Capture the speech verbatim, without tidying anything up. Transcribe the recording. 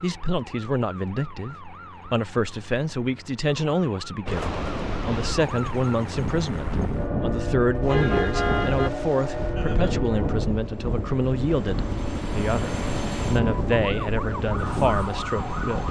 These penalties were not vindictive. On a first offense, a week's detention only was to be given. On the second, one month's imprisonment. On the third, one year's, and on the fourth, perpetual imprisonment until the criminal yielded. The other. None of they had ever done the farm a stroke of good.